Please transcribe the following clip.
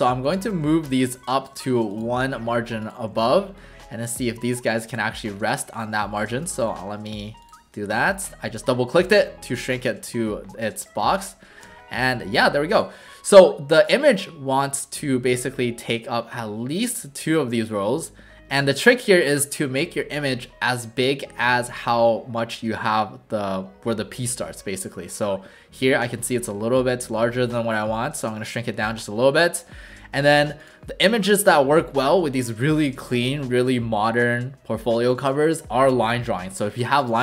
So I'm going to move these up to one margin above and then see if these guys can actually rest on that margin. So let me do that. I just double clicked it to shrink it to its box. And yeah, there we go. So the image wants to basically take up at least 2 of these rows. And the trick here is to make your image as big as how much you have where the P starts basically. So here I can see it's a little bit larger than what I want. So I'm going to shrink it down just a little bit. And then the images that work well with these really clean, really modern portfolio covers are line drawings. So if you have line